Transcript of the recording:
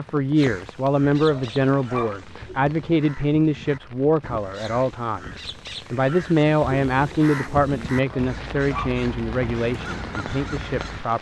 For years, while a member of the General Board, advocated painting the ship's war color at all times. And by this mail, I am asking the department to make the necessary change in the regulations and paint the ship's proper